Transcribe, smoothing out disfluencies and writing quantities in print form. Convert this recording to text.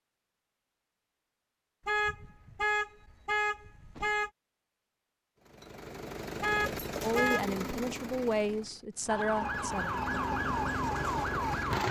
and impenetrable ways, etc., etc.